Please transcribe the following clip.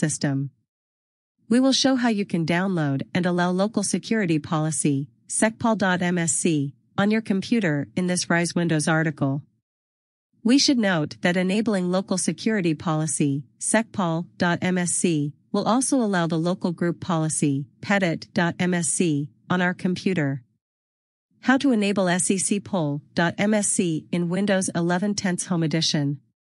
system. We will show how you can download and allow local security policy, secpol.msc, on your computer in this RISE Windows article. We should note that enabling local security policy, secpol.msc, will also allow the local group policy, petit.msc, on our computer. How to enable secpol.msc in Windows 11 10 Home Edition.